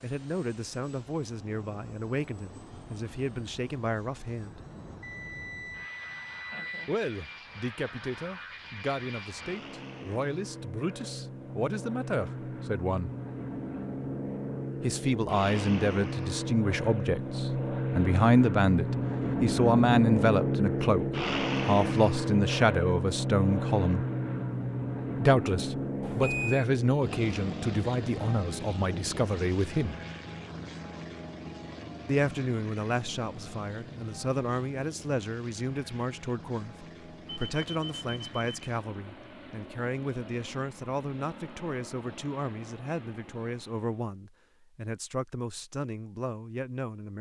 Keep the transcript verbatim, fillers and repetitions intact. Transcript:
It had noted the sound of voices nearby and awakened him, as if he had been shaken by a rough hand. Well, Decapitator, Guardian of the State, Royalist, Brutus, what is the matter? Said one. His feeble eyes endeavored to distinguish objects, and behind the bandit, he saw a man enveloped in a cloak, half lost in the shadow of a stone column. Doubtless, but there is no occasion to divide the honors of my discovery with him. The afternoon when the last shot was fired, and the Southern Army at its leisure resumed its march toward Corinth, protected on the flanks by its cavalry, and carrying with it the assurance that although not victorious over two armies, it had been victorious over one, and had struck the most stunning blow yet known in America.